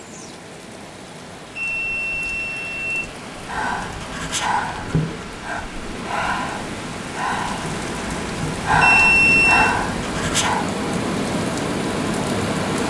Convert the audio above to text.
(no speech)